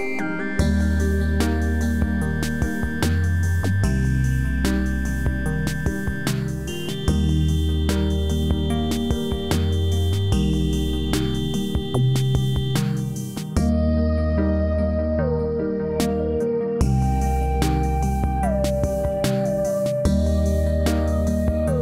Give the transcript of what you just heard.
(no speech)